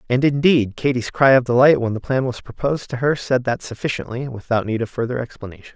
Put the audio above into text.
And indeed, Katie's cry of delight when the plan was proposed to her said that sufficiently, without need of further explanation.